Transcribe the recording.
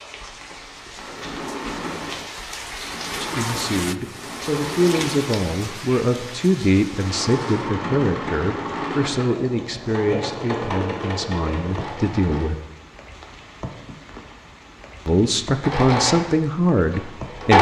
ensued, for the feelings of all were of too deep and sacred a character for so inexperienced a pen as mine to deal with. Bull struck upon something hard,